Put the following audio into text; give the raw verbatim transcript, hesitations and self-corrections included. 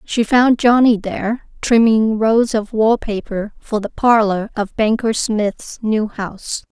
She found Johnny there, trimming rolls of wallpaper for the parlor of Banker Smith's new house.